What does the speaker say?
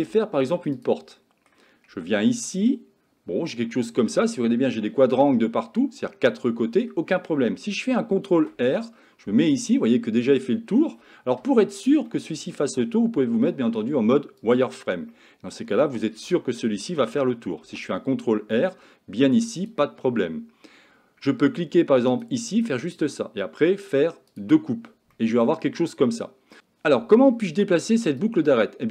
faire par exemple une porte. Je viens ici, bon, j'ai quelque chose comme ça, si vous regardez bien, j'ai des quadrangles de partout, c'est-à-dire 4 côtés, aucun problème. Si je fais un CTRL R, je me mets ici, vous voyez que déjà il fait le tour. Alors pour être sûr que celui-ci fasse le tour, vous pouvez vous mettre bien entendu en mode wireframe. Dans ces cas-là, vous êtes sûr que celui-ci va faire le tour. Si je fais un CTRL R, bien ici, pas de problème. Je peux cliquer par exemple ici, faire juste ça, et après faire 2 coupes. Et je vais avoir quelque chose comme ça. Alors comment puis-je déplacer cette boucle d'arrêt ?